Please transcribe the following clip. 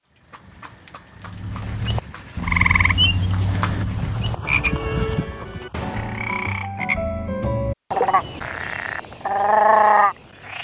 (no speech)